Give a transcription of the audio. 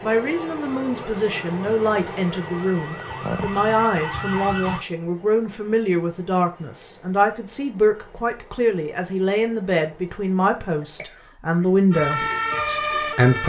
By reason of the moon's position, no light entered the room, but my eyes, from long watching, were grown familiar with the darkness, and I could see Burke quite clearly as he lay in the bed between my post and the window. And